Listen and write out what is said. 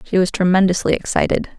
She was tremendously excited.